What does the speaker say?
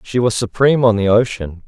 She was supreme on the ocean,